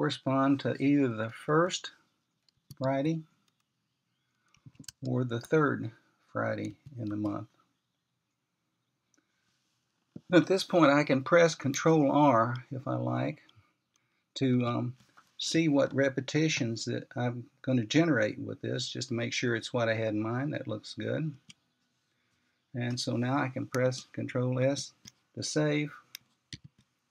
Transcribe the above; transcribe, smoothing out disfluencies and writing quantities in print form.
correspond to either the first Friday or the third Friday in the month. At this point, I can press Control-R if I like to see what repetitions that I'm going to generate with this, just to make sure it's what I had in mind. That looks good. And so now I can press Control-S to save,